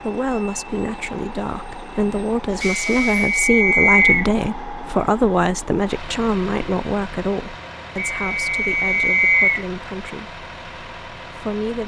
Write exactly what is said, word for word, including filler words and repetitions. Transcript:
The well must be naturally dark, and the waters must never have seen the light of day, for otherwise the magic charm might not work at all. Ed's house to the edge of the Cortland country, for neither